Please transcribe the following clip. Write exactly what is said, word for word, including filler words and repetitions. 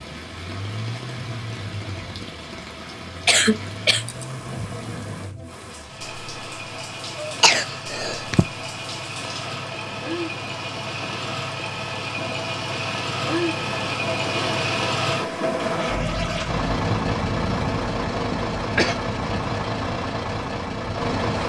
(no speech)